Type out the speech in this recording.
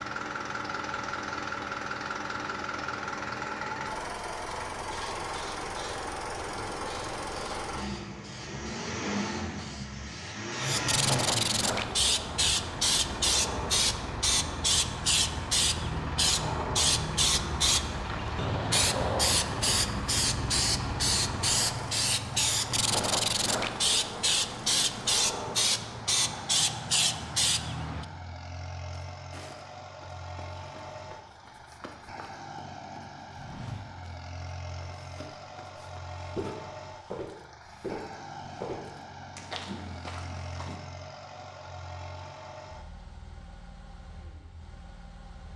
(no speech)